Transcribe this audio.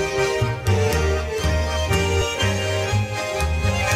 (no speech)